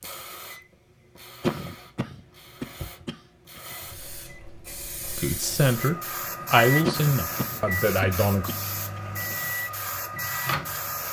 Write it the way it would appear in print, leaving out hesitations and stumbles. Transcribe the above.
Good center. I will say no, but I don't.